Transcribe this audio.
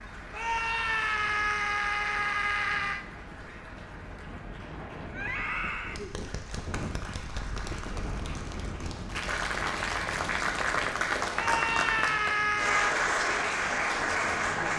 (no speech)